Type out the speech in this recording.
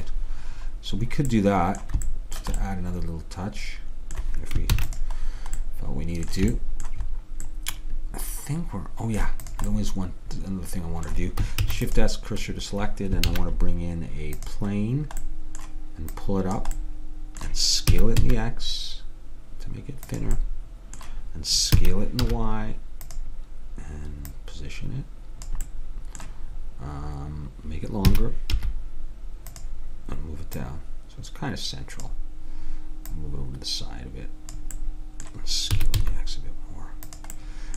So we could do that to add another little touch if we felt we needed to. I think we're, oh yeah, there was another thing I want to do. Shift S, cursor to selected, and I want to bring in a plane and pull it up and scale it in the X to make it thinner, and scale it in the Y and position it. Make it longer and move it down so it's kind of central. Move it over to the side of it and scale the X a bit more.